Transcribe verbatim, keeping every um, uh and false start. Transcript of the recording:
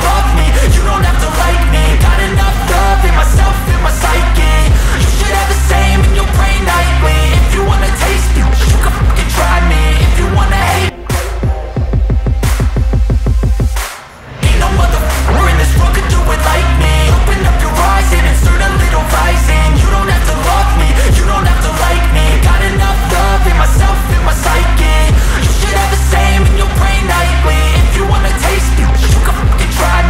fuck me, you don't have to like me. Got enough love in myself, in my psyche. You should have the same in your brain nightly. If you wanna taste me, you can fucking try me. If you wanna hate, ain't no motherfucker in this world could do it like me. Open up your eyes and insert a little rising. You don't have to love me, you don't have to like me. Got enough love in myself, in my psyche. You should have the same in your brain nightly. If you wanna taste me, you can fucking try me.